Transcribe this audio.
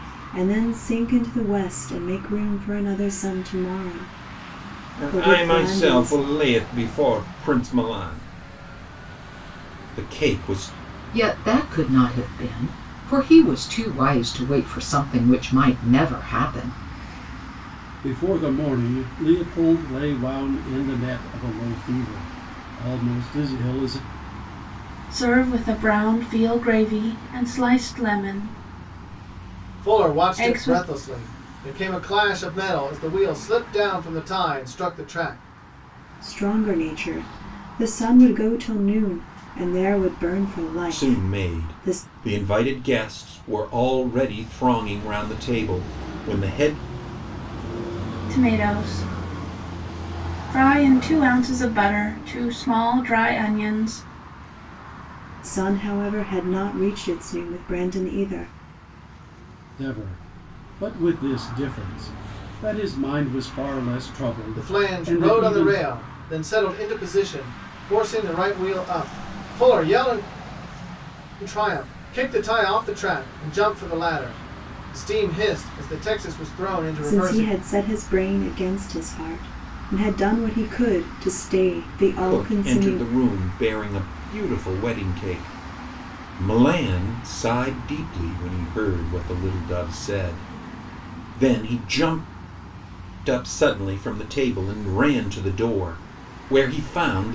and then sink into the west and make room for another sun tomorrow. And I myself will lay it before Prince Milan. The cake was... Yet that could not have been, for he was too wise to wait for something which might never happen. Before the morning, Leopold lay wound in the net of a low fever, almost as ill as... Serve with a browned veal gravy and sliced lemon. Fuller watched it breathlessly. There came a clash of metal as the wheel slipped down from the tie and struck the track. Stronger nature. The sun would go till noon, and there would burn for life. Soon made. The invited guests were already thronging round the table when the head... Tomatoes. Fry in 2 ounces of butter, 2 small dry onions. The sun, however, had not reached its noon with Brandon either. Never. But with this difference, that his mind was far less troubled. The flange rode on the rail, then settled into position, forcing the right wheel up. Fuller yelled in triumph, kicked the tie off the track, and jumped for the ladder. Steam hissed as the Texas was thrown into reversing. Since he had set his brain against his heart, and had done what he could to stay the all-consuming... Cook entered the room bearing a beautiful wedding cake. Milan sighed deeply when he heard what the little dove said. Then he jumped up suddenly from the table and ran to the door, where he found